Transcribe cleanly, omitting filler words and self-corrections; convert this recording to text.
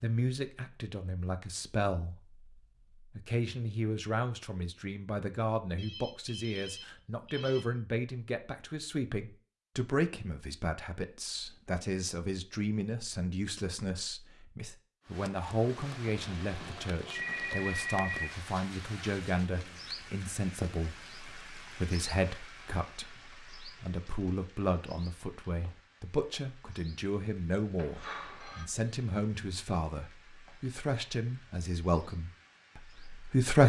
The music acted on him like a spell. Occasionally he was roused from his dream by the gardener, who boxed his ears, knocked him over and bade him get back to his sweeping. To break him of his bad habits, that is, of his dreaminess and uselessness, but when the whole congregation left the church, they were startled to find little Joe Gander insensible, with his head cut and a pool of blood on the footway. The butcher could endure him no more, and sent him home to his father, who thrashed him as his welcome.